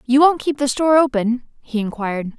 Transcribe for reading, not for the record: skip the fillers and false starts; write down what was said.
You won't keep the store open?" he inquired.